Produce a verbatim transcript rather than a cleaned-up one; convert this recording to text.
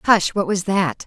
Hush, what was that?